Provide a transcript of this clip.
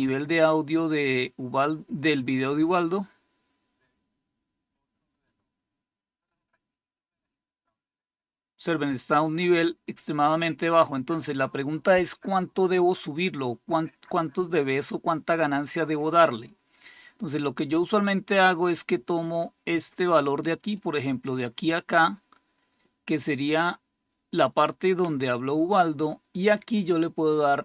Nivel de audio de del video de Ubaldo. Observen, está a un nivel extremadamente bajo. Entonces la pregunta es cuánto debo subirlo, cuántos dBs o cuánta ganancia debo darle. Entonces lo que yo usualmente hago es que tomo este valor de aquí, por ejemplo, de aquí a acá, que sería la parte donde habló Ubaldo, y aquí yo le puedo dar